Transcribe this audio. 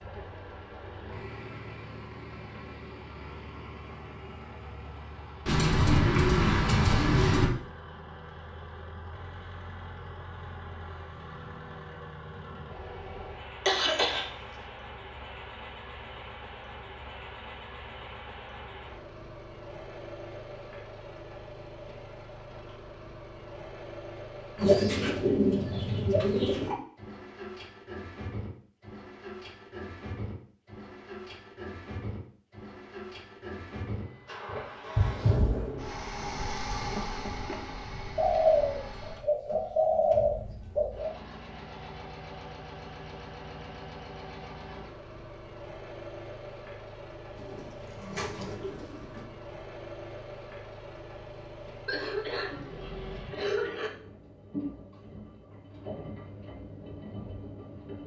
(no speech)